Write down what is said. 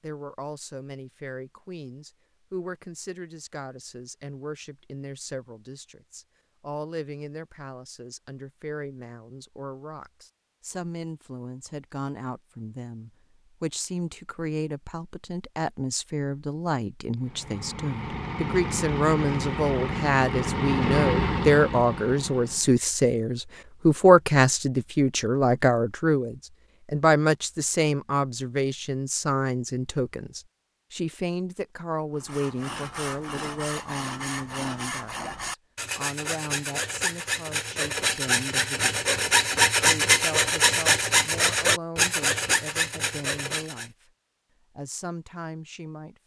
There were also many fairy queens who were considered as goddesses and worshipped in their several districts, all living in their palaces under fairy mounds or rocks. Some influence had gone out from them, which seemed to create a palpitant atmosphere of delight in which they stood. The Greeks and Romans of old had, as we know, their augurs or soothsayers, who forecasted the future like our Druids, and by much the same observations, signs, and tokens. She feigned that Carl was waiting for her a little way on in the warm darkness, on around that scimitar-shaped bend of the beach. She felt herself more alone than she ever had been in her life, as sometimes she might